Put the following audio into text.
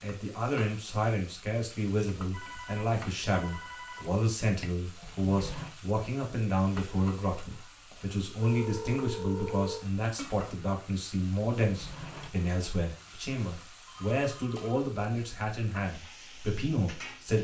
At the other end, silent, scarcely visible, and like a shadow, was a sentinel who was walking up and down before a grotto, which was only distinguishable because in that spot the darkness seemed more dense than elsewhere. A chamber, where stood all the bandits hat in hand. "Peppino," said